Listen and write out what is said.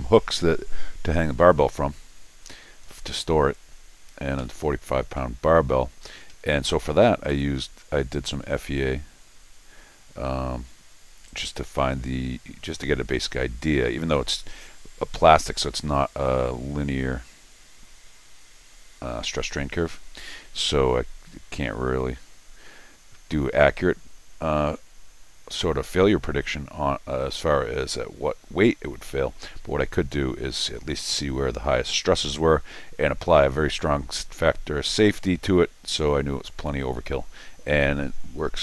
hooks to hang the barbell from, to store it, and a 45-pound barbell. And so for that I did some FEA just to get a basic idea, even though it's a plastic, so it's not a linear stress strain curve, so I can't really do accurate sort of failure prediction on as far as at what weight it would fail. But what I could do is at least see where the highest stresses were and apply a very strong factor of safety to it, so I knew it was plenty overkill, and it works